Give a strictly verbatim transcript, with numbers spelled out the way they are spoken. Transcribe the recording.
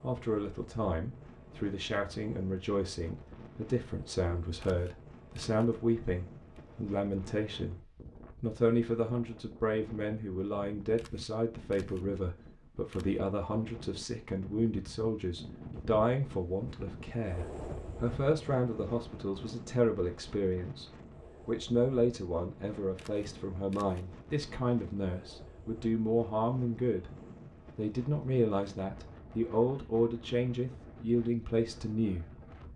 After a little time, through the shouting and rejoicing, a different sound was heard, the sound of weeping and lamentation, not only for the hundreds of brave men who were lying dead beside the fatal river, but for the other hundreds of sick and wounded soldiers, dying for want of care. Her first round of the hospitals was a terrible experience, which no later one ever effaced from her mind. This kind of nurse would do more harm than good. They did not realize that the old order changeth, yielding place to new.